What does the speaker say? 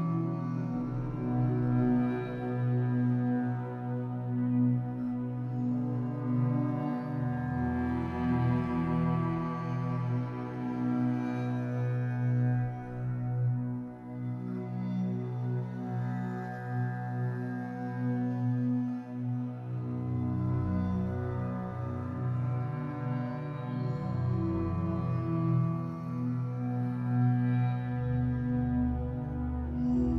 (no speech)